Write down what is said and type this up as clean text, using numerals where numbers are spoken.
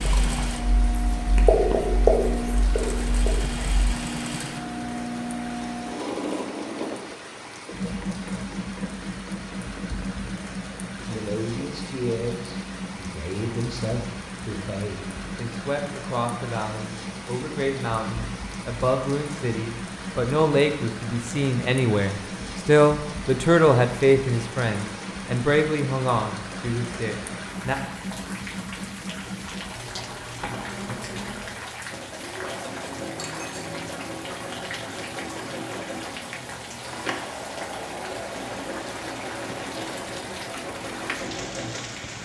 It swept across the valley, over great mountains, above ruined cities, but no lake was to be seen anywhere. Still, the turtle had faith in his friend, and bravely hung on to his day.